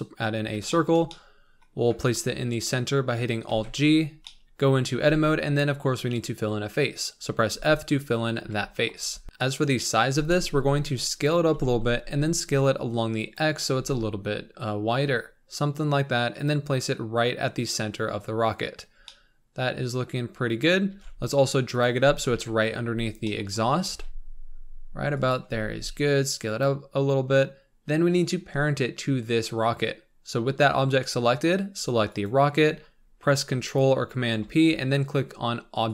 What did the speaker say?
add in a circle. We'll place it in the center by hitting Alt-G, go into edit mode, and then of course we need to fill in a face. So press F to fill in that face. As for the size of this, we're going to scale it up a little bit and then scale it along the X so it's a little bit wider, something like that, and then place it right at the center of the rocket. That is looking pretty good. Let's also drag it up so it's right underneath the exhaust. Right about there is good. Scale it up a little bit. Then we need to parent it to this rocket. So with that object selected, select the rocket, press Ctrl or Command P, and then click on Object